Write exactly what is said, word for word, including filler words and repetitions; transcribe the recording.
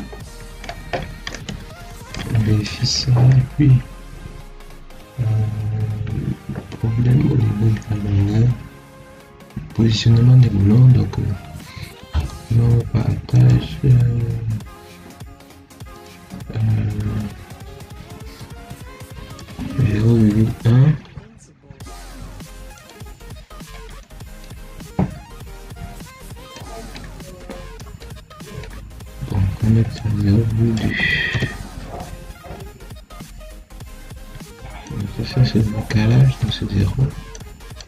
Beneficiário qui uh, il problema volevo parlare posizionnement des blancs, donc non partage euh, euh, zéro virgule un bon, on va mettre ça zéro virgule deux. Ça c'est le décalage, donc c'est zéro.